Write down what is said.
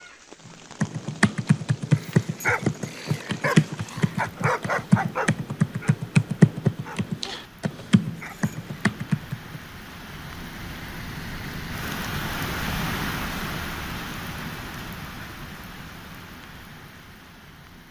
(no speech)